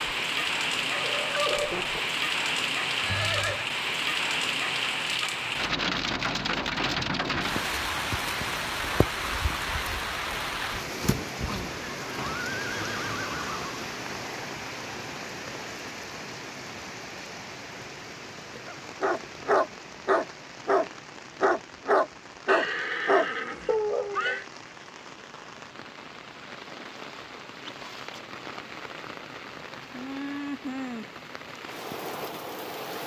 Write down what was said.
(no speech)